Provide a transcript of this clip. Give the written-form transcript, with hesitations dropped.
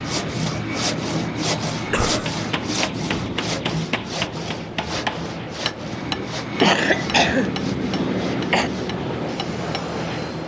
(no speech)